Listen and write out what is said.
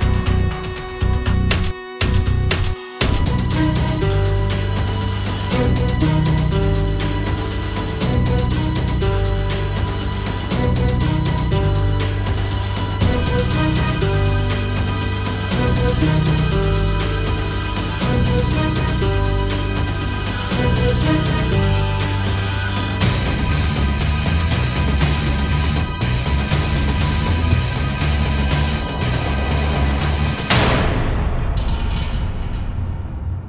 (no speech)